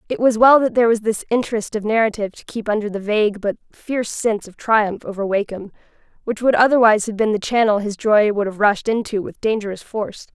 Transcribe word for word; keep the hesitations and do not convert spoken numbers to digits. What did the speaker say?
It was well that there was this interest of narrative to keep under the vague but fierce sense of triumph over Wakem, which would otherwise have been the channel his joy would have rushed into with dangerous force.